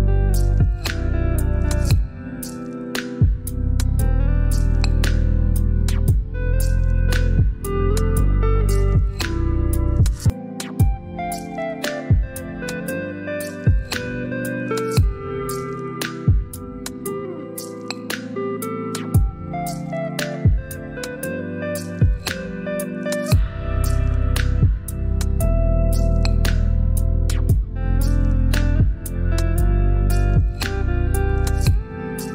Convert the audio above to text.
(no speech)